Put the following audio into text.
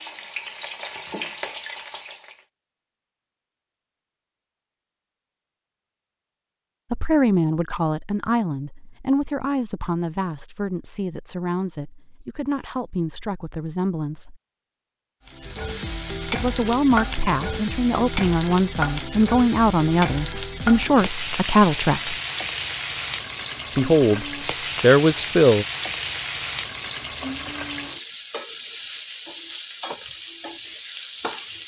The prairie man would call it an island, and with your eyes upon the vast, verdant sea that surrounds it, you could not help being struck with the resemblance. It was a well-marked path entering the opening on one side and going out on the other. In short, a cattle track. Behold, there was Phil.